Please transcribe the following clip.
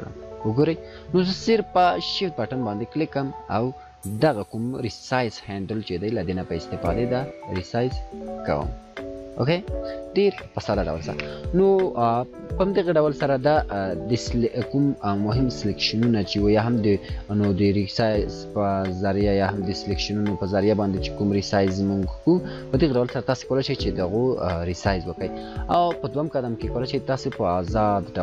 Ugure nu sir pa shift button باندې کلیک کوم او دغه کوم ریسایز هندل چې دی لدینه په استفاده دا ریسایز کوم اوکې ډیر په ساده ډول سره نو په دغه ډول سره دا د کوم مهم سلیکشنونه چې یا هم د نو د ریسایز په ذریعہ یا هم د سلیکشنونو په ذریعہ باندې چې کوم ریسایز مونږ کو په دغه ډول سره تاسو کولای شئ چې دغه ریسایز وکړئ او په دوم قدم کې کولای شئ تاسو په آزاد